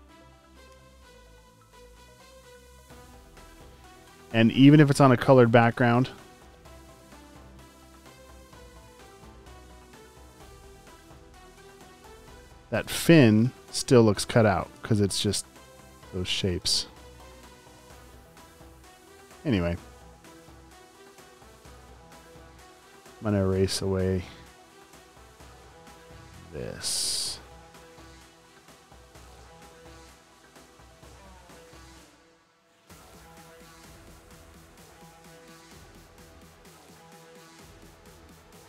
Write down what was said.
And even if it's on a colored background, that fin still looks cut out because it's just those shapes. Anyway, I'm going to erase away this.